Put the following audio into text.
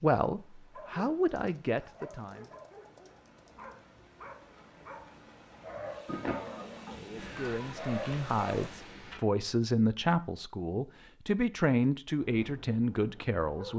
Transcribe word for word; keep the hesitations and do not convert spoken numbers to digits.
Well, how would I get the time? Whispering, sneaking hides, voices in the chapel school, to be trained to eight or ten good carols